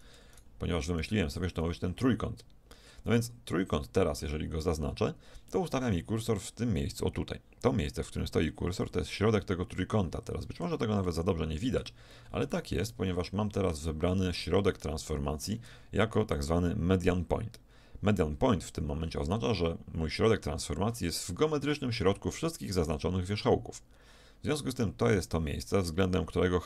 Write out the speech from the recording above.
ponieważ wymyśliłem sobie, że to ma być ten trójkąt. No więc trójkąt teraz, jeżeli go zaznaczę, to ustawia mi kursor w tym miejscu, o tutaj. To miejsce, w którym stoi kursor, to jest środek tego trójkąta teraz. Być może tego nawet za dobrze nie widać, ale tak jest, ponieważ mam teraz wybrany środek transformacji jako tak zwany median point. Median point w tym momencie oznacza, że mój środek transformacji jest w geometrycznym środku wszystkich zaznaczonych wierzchołków. W związku z tym to jest to miejsce, względem którego